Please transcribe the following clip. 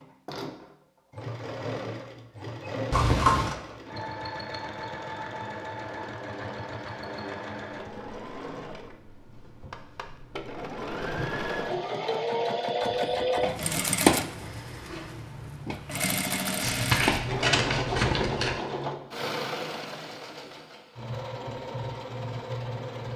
(no speech)